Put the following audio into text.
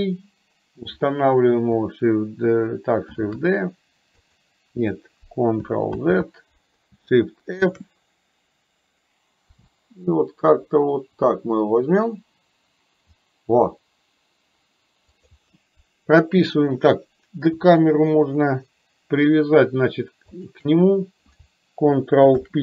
Устанавливаем его Shift-D, так, Shift-D. Нет, Ctrl-Z, Shift-F. И вот как-то вот так мы его возьмем. Вот. Прописываем так. Камеру можно привязать, значит, к нему. Ctrl-P.